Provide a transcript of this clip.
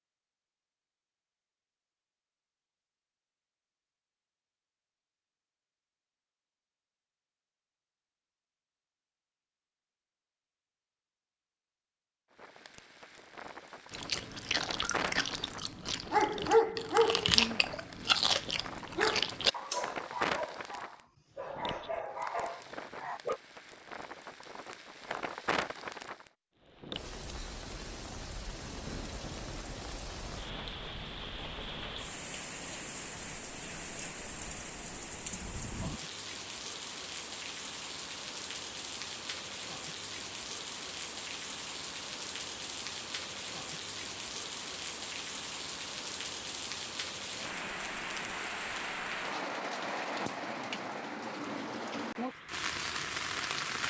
(no speech)